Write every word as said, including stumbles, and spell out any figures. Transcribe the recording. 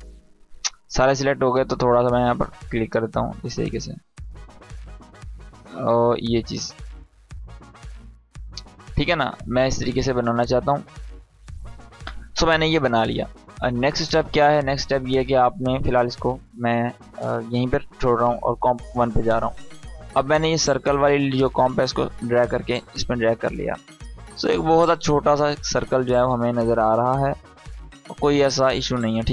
सारे सिलेक्ट हो गए तो थोड़ा सा मैं यहाँ पर क्लिक कर देता हूँ इस तरीके से, और ये चीज़ ठीक है ना, मैं इस तरीके से बनाना चाहता हूँ। सो मैंने ये बना लिया। नेक्स्ट स्टेप क्या है? नेक्स्ट स्टेप ये है कि आपने फिलहाल इसको मैं यहीं पर छोड़ रहा हूँ और कॉम्प वन पे जा रहा हूँ। अब मैंने ये सर्कल वाली जो कॉम्प है इसको ड्रैग करके इसमें ड्रैग कर लिया। सो एक बहुत छोटा सा सर्कल जो है वो हमें नज़र आ रहा है, कोई ऐसा इशू नहीं है।